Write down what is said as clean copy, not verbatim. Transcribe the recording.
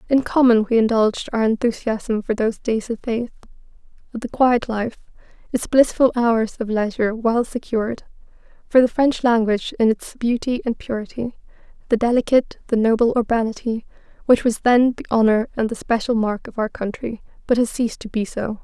In common we indulged our enthusiasm for those days of faith, of the quiet life, its blissful hours of leisure well secured, for the French language in its beauty and purity, the delicate, the noble urbanity, which was then the honour and the special mark of our country, but has ceased to be so.